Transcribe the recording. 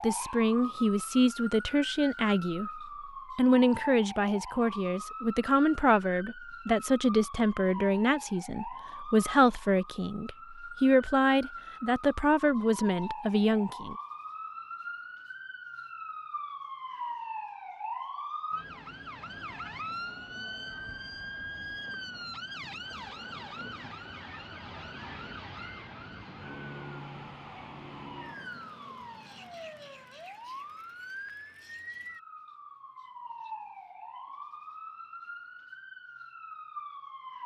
This spring he was seized with a tertian ague, and when encouraged by his courtiers with the common proverb that such a distemper during that season was health for a king, he replied that the proverb was meant of a young king.